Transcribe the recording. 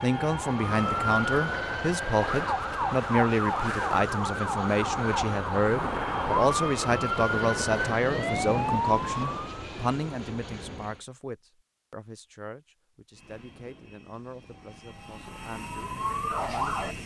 Lincoln from behind the counter, his pulpit, not merely repeated items of information which he had heard, but also recited Doggerel's satire of his own concoction, punning and emitting sparks of wit. Of his church, which is dedicated in honor of the Blessed Apostle Andrew.